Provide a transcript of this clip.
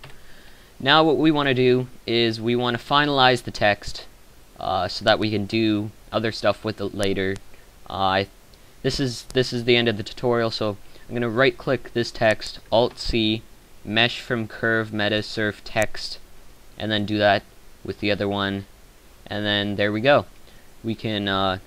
Now what we want to do is we want to finalize the text so that we can do other stuff with it later. This is the end of the tutorial, so I'm going to right click this text, Alt-C, mesh from curve meta surf text, and then do that with the other one, and then there we go. We can